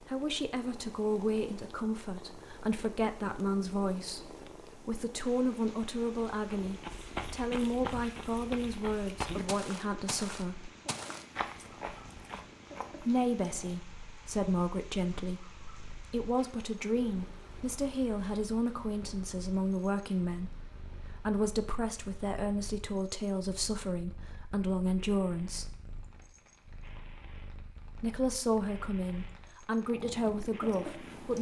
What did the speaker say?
How was she ever to go away into comfort and forget that man's voice, with the tone of unutterable agony, telling more by far than his words of what he had to suffer? "Nay, Bessie," said Margaret gently. "It was but a dream. Mr. Hale had his own acquaintances among the working men, and was depressed with their earnestly told tales of suffering and long endurance." Nicholas saw her come in, and greeted her with a gruff